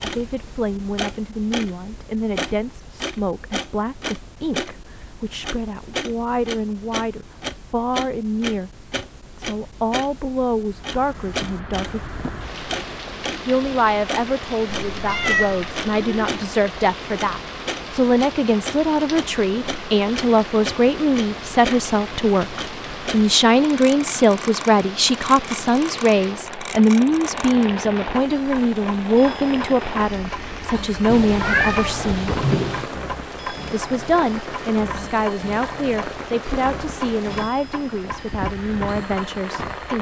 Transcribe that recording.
A vivid flame went up into the moonlight, and then a dense smoke as black as ink, which spread out wider and wider, far and near, till all below was darker than the darkest pitch. The only lie I have ever told you is about the rogues, and I do not deserve death for that." So Lineik again slid out of her tree, and, to Laufer's great relief, set herself to work. When the shining green silk was ready, she caught the sun's rays and the moon's beams on the point of her needle and wove them into a pattern such as no man had ever seen. This was done, and as the sky was now clear, they put out to sea and arrived in Greece without any more adventures.